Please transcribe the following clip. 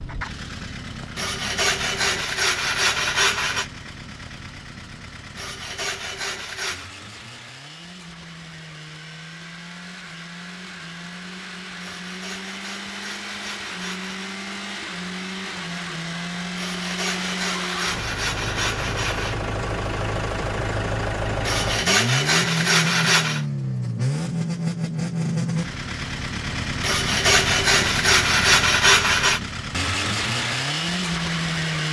(no speech)